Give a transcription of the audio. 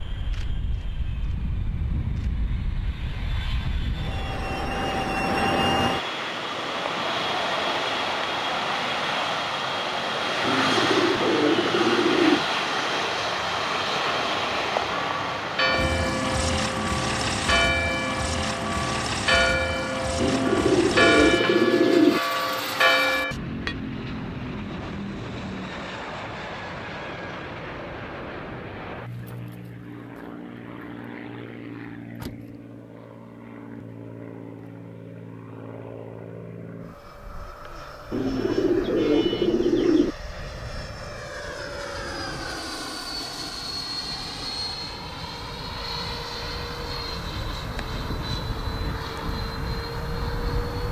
(no speech)